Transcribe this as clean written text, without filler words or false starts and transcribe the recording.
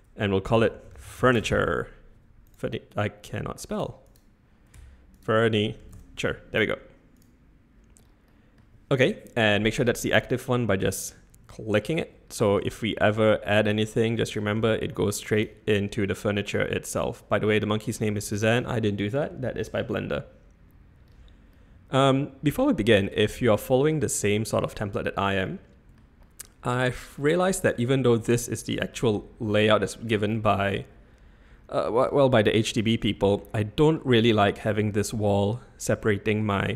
and we'll call it furniture. I cannot spell. Furniture. There we go. Okay, and make sure that's the active one by just clicking it. So if we ever add anything, just remember it goes straight into the furniture itself. By the way, the monkey's name is Suzanne. I didn't do that. That is by Blender. Before we begin, if you're following the same sort of template that I am, I've realized that even though this is the actual layout that's given by, by the HDB people, I don't really like having this wall separating my